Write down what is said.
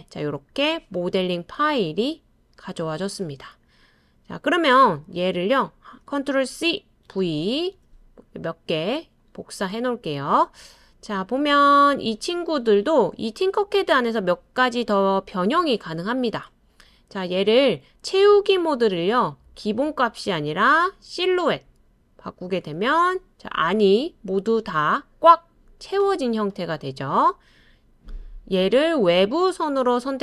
자, 이렇게 모델링 파일이 가져와졌습니다. 자, 그러면 얘를요, 컨트롤 C, V 몇 개 복사해 놓을게요. 자, 보면 이 친구들도 이 팅커캐드 안에서 몇 가지 더 변형이 가능합니다. 자, 얘를 채우기 모드를요, 기본값이 아니라 실루엣 바꾸게 되면 자, 안이 모두 다 꽉 채워진 형태가 되죠. 얘를 외부 선으로 선택